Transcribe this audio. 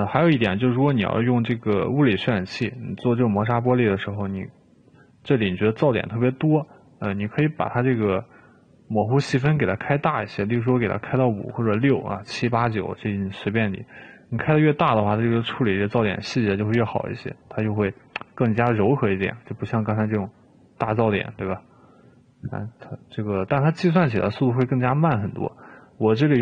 还有一点就是，如果你要用这个物理渲染器，你做这种磨砂玻璃的时候，你这里你觉得噪点特别多，你可以把它这个模糊细分给它开大一些，例如说给它开到5或者6啊、7、8、9，这你随便你。你开的越大的话，它这个处理这噪点细节就会越好一些，它就会更加柔和一点，就不像刚才这种大噪点，对吧？它这个，但它计算起来速度会更加慢很多。我这里